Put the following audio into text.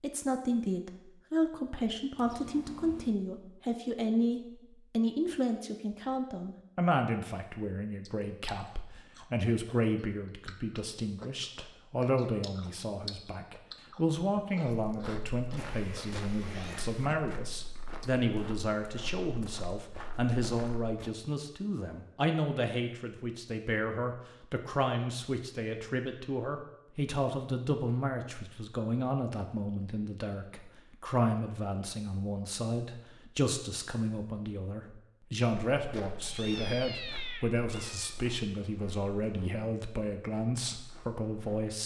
It's not indeed. Real compassion prompted him to continue. Have you any influence you can count on? A man, in fact, wearing a grey cap, and whose grey beard could be distinguished, although they only saw his back, was walking along about 20 paces in advance of Marius. Then he will desire to show himself and his own righteousness to them. I know the hatred which they bear her, the crimes which they attribute to her. He thought of the double march which was going on at that moment in the dark, crime advancing on one side, justice coming up on the other. Jondrette walked straight ahead, without a suspicion that he was already held by a glance or a voice.